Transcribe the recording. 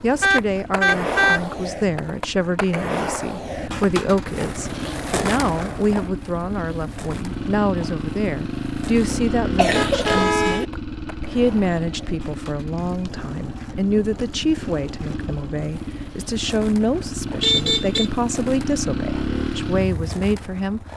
Yesterday our left flank was there at Shevardino, you see, where the oak is. But now we have withdrawn our left wing. Now it is over there. Do you see that village in the smoke? He had managed people for a long time, and knew that the chief way to make them obey is to show no suspicion that they can possibly disobey. Which way was made for him